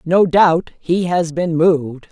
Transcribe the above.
No doubt he has been moved